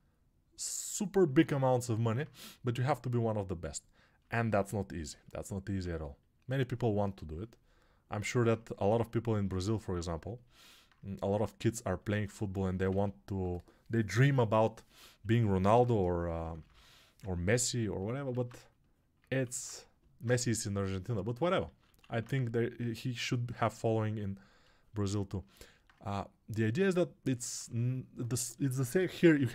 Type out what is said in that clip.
super big amounts of money, but you have to be one of the best. And that's not easy. That's not easy at all. Many people want to do it. I'm sure that a lot of people in Brazil, for example, a lot of kids are playing football and they dream about being Ronaldo or Messi or whatever, but Messi is in Argentina, but whatever. I think that he should have following in Brazil too. The idea is that it's the same here. You